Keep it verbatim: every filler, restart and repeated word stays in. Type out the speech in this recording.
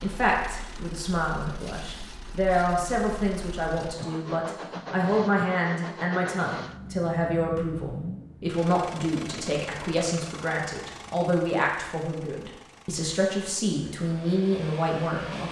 In fact, with a smile and a blush, there are several things which I want to do, but I hold my hand and my tongue till I have your approval. It will not do to take acquiescence for granted, although we act for her good. It's a stretch of sea between me and the white worm.